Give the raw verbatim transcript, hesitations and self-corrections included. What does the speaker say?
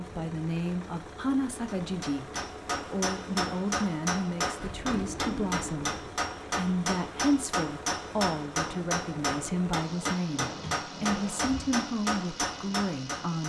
by the name of Hanasakajiji, or the old man who makes the trees to blossom, and that henceforth all were to recognize him by this name, and he sent him home with great honor.